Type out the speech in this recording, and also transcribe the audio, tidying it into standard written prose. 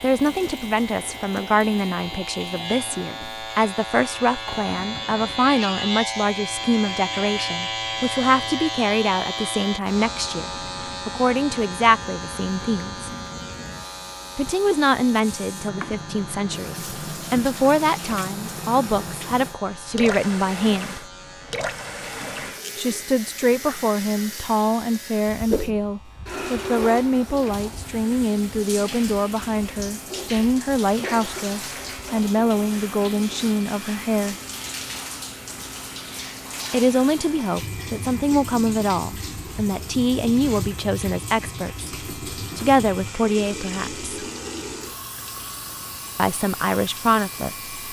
There is nothing to prevent us from regarding the 9 pictures of this year as the first rough plan of a final and much larger scheme of decoration, which will have to be carried out at the same time next year, according to exactly the same themes. Printing was not invented till the 15th century, and before that time, all books had of course to be written by hand. She stood straight before him, tall and fair and pale, with the red maple light streaming in through the open door behind her, staining her light house dress, and mellowing the golden sheen of her hair. It is only to be hoped that something will come of it all, and that T and you will be chosen as experts, together with Portier perhaps, by some Irish chronicler,